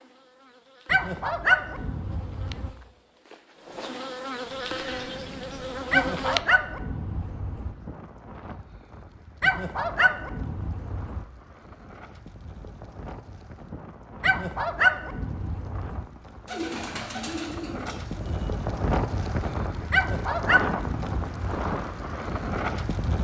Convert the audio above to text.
(no speech)